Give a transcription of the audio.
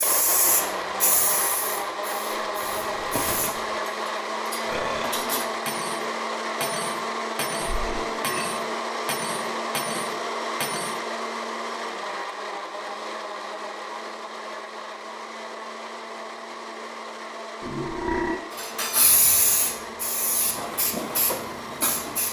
(no speech)